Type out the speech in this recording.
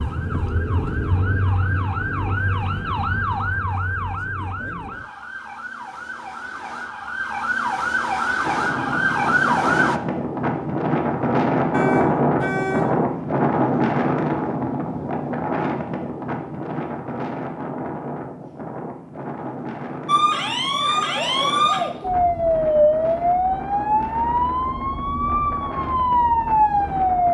(no speech)